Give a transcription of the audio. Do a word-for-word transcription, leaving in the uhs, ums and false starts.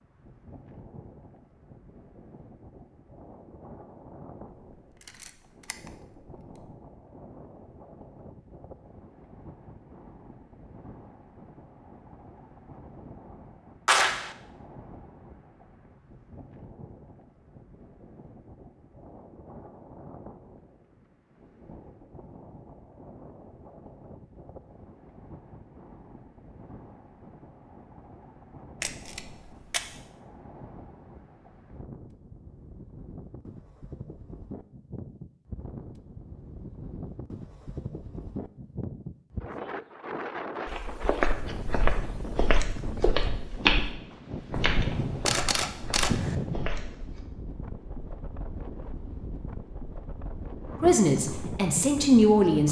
Prisoners and sent to New Orleans